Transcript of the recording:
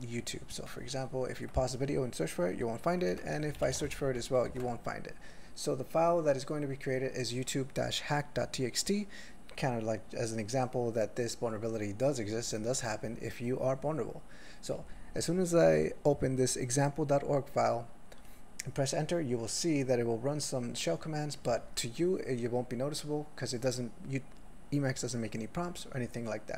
YouTube. So for example, if you pause the video and search for it, you won't find it, and if I search for it as well, you won't find it. So the file that is going to be created is youtube-hack.txt, kind of like as an example that this vulnerability does exist and does happen if you are vulnerable. So as soon as I open this example.org file and press enter, you will see that it will run some shell commands, but to you it won't be noticeable because it doesn't, Emacs doesn't make any prompts or anything like that.